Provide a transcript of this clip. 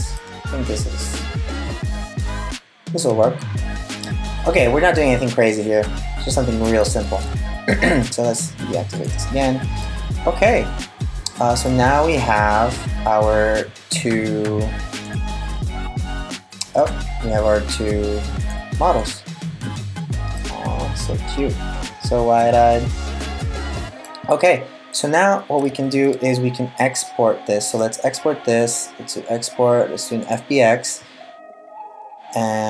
this will work. Okay, we're not doing anything crazy here. It's just something real simple. So let's deactivate this again. Okay, so now we two models. Oh, so cute, so wide-eyed. Okay, so now what we can do is we can export this. So let's export this. Let's do export. Let's do an FBX. And